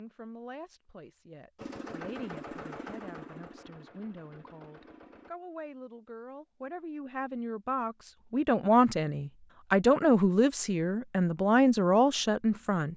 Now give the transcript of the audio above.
from the last place yet. The lady had put her head out of an upstairs window and called, "Go away, little girl. Whatever you have in your box, we don't want any. I don't know who lives here, and the blinds are all shut in front.